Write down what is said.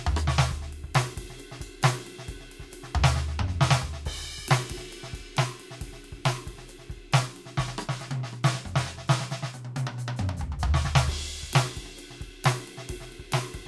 (no speech)